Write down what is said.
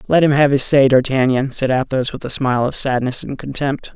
"Let him have his say, D'Artagnan," said Athos with a smile of sadness and contempt.